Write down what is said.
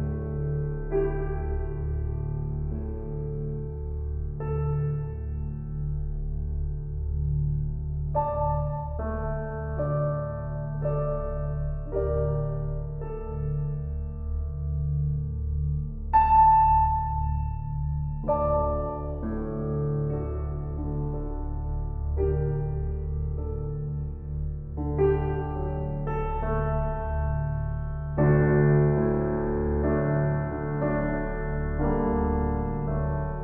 (no speech)